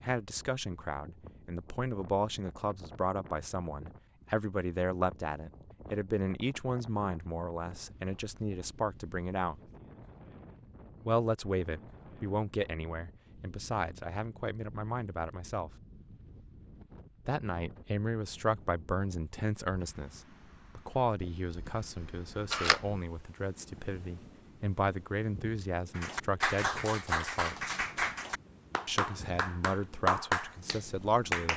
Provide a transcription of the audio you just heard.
had a discussion crowd, and the point of abolishing the clubs was brought up by someone. Everybody there leapt at it. It had been in each one's mind more or less, and it just needed a spark to bring it out. Well, let's waive it. We won't get anywhere, and besides, I haven't quite made up my mind about it myself. That night, Amory was struck by Burns' intense earnestness, a quality he was accustomed to associate only with the dread stupidity, and by the great enthusiasm that struck dead chords in his heart. He shook his head and muttered threats which consisted largely of the